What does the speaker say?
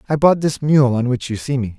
I bought this mule on which you see me.